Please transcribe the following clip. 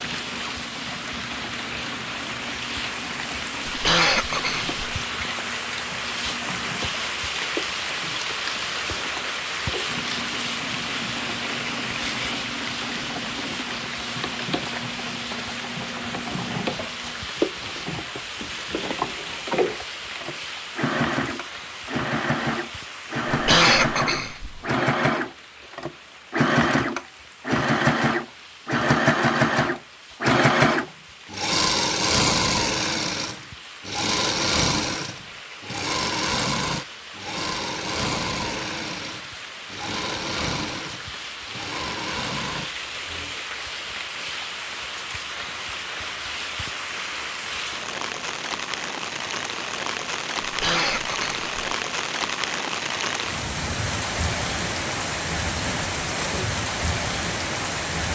(no speech)